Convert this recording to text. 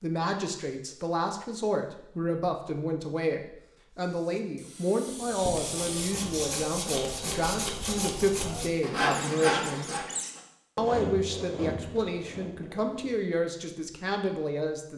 The magistrates, the last resort, were rebuffed and went away, and the lady, warned by all as an unusual example, dragged through the 50th day of nourishment. Now I wish that the explanation could come to your ears just as candidly as the